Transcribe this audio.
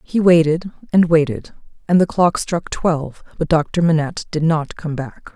He waited, and the clock struck 12, but Dr. Manette did not come back.